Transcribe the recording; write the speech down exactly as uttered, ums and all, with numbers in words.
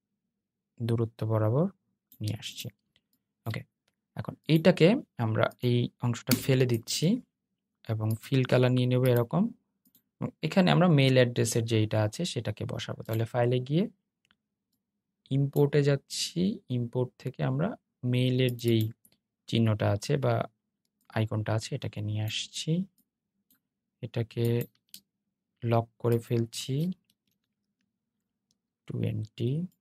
দূরত্ব বরাবর নিয়ে আসছি। ওকে, এখন এইটাকে আমরা এই অংশটা ফেলে দিচ্ছি এবং ফিল কালার নিয়ে নেব এরকম। এখানে আমরা মেইল অ্যাড্রেসের যেটা আছে সেটাকে বসাবো। তাহলে ফাইলে গিয়ে ইম্পোর্টে যাচ্ছি, ইম্পোর্ট থেকে আমরা মেইলের যেই চিহ্নটা আছে বা আইকনটা আছে এটাকে নিয়ে আসছি, এটাকে লক করে ফেলছি টোয়েন্টি